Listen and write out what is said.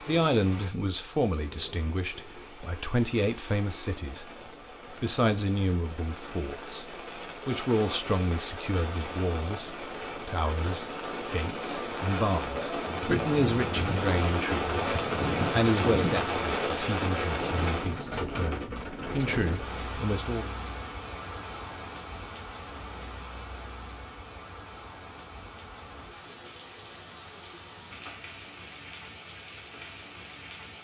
The island was formerly distinguished by 28 famous cities, besides innumerable forts, which were all strongly secured with walls, towers, gates, and bars. Britain is rich in grain and trees, and is well adapted to feeding cattle and beasts of burden. In truth, almost all